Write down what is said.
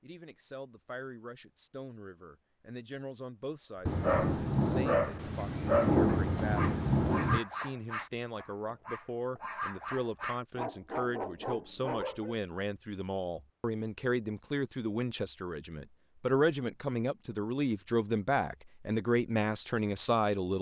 It even excelled the fiery rush at Stone River, and the generals on both sides were saying that he fought a great battle. They had seen him stand like a rock before, and the thrill of confidence and courage which helped so much to win ran through them all. Cavalrymen carried them clear through the Winchester regiment, but a regiment coming up to the relief drove them back, and the great mass turning aside a little